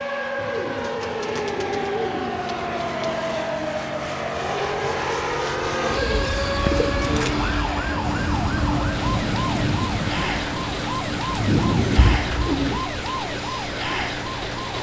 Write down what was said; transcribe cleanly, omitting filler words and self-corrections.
(no speech)